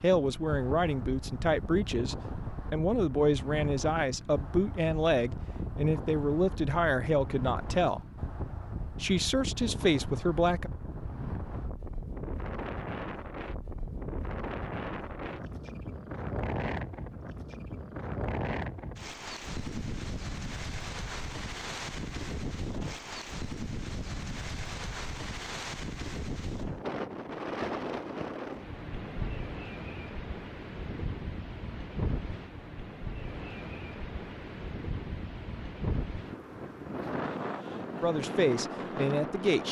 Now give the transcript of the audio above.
Hale was wearing riding boots and tight breeches, and one of the boys ran his eyes up boot and leg, and if they were lifted higher, Hale could not tell. She searched his face with her black eye. Brother's face, and at the gate